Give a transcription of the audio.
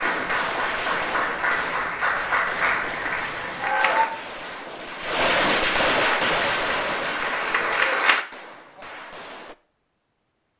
(no speech)